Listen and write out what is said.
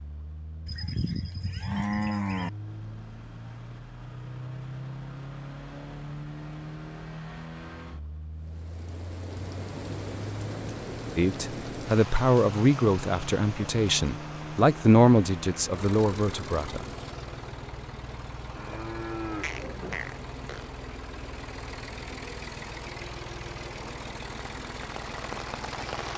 Had a power of regrowth after amputation, like the normal digits of the lower vertebrata.